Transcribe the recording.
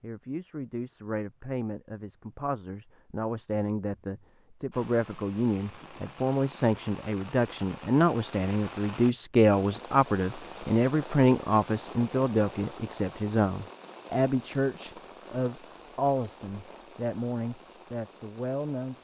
He refused to reduce the rate of payment of his compositors, notwithstanding that the Typographical Union had formally sanctioned a reduction, and notwithstanding that the reduced scale was operative in every printing office in Philadelphia except his own. Abbey Church of Olliston that morning, that the well-known